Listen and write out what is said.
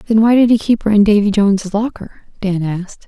Then why did he keep her in Davy Jones's locker? Dan asked.